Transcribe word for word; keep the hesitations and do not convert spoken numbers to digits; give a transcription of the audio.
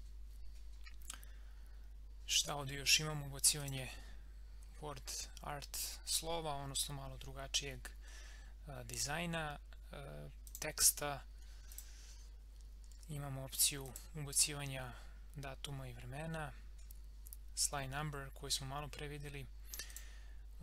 Šta ovdje još imamo? Ubacivanje word art slova, odnosno malo drugačijeg a, dizajna a, teksta. Imamo opciju ubacivanja datuma i vremena, slide number koji smo malo pre vidjeli.